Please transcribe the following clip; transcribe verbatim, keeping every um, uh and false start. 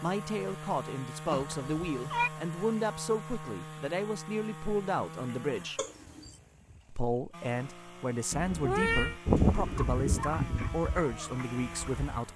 My tail caught in the spokes of the wheel and wound up so quickly that I was nearly pulled out on the bridge. Paul and, where the sands were deeper, propped the ballista or urged on the Greeks with an outcry.